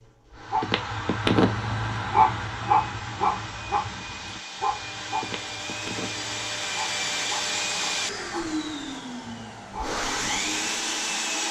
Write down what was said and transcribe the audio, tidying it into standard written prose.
(no speech)